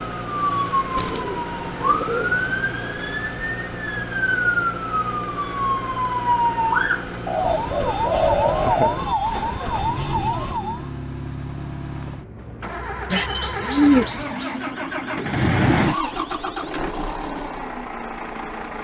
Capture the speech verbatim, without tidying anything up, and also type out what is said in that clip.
(no speech)